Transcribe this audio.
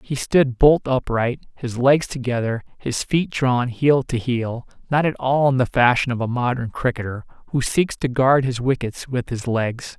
He stood bolt upright, his legs together, his feet drawn heel to heel, not at all in the fashion of a modern cricketer who seeks to guard his wickets with his legs.